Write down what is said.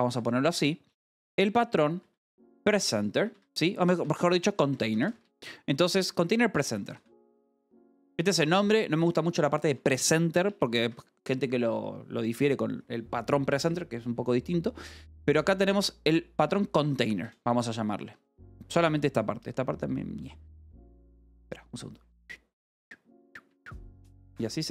vamos a ponerlo así, el patrón presenter, ¿sí? O mejor dicho, container. Entonces, container presenter. Este es el nombre. No me gusta mucho la parte de presenter porque hay gente que lo difiere con el patrón presenter, que es un poco distinto. Pero acá tenemos el patrón container, vamos a llamarle. Solamente esta parte. Esta parte me... Espera, un segundo. Y así se...